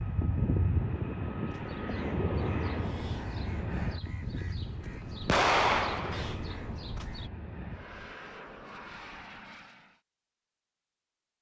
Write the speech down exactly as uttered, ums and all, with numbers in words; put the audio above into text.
(no speech)